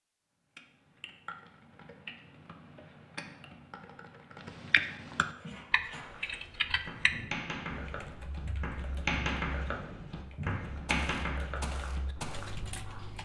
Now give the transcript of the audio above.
(no speech)